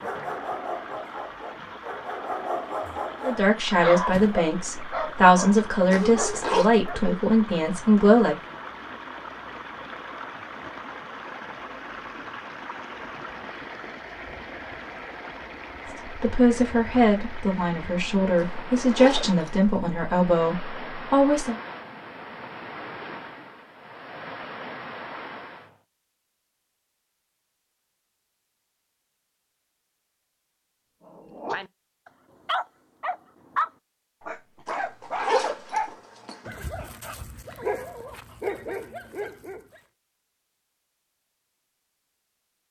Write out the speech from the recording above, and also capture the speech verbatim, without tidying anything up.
The dark shadows by the banks, thousands of colored discs of light twinkle and dance and glow like. The pose of her head, the line of her shoulder, the suggestion of dimple in her elbow, always the